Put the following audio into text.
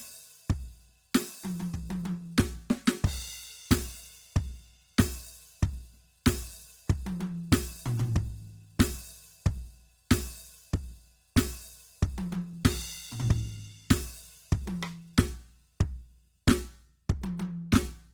(no speech)